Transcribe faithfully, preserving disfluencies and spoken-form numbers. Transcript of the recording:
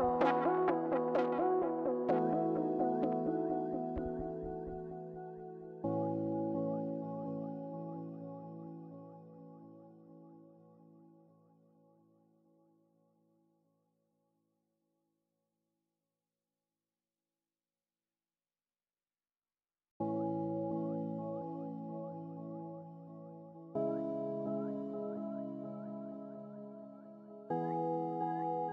(no speech)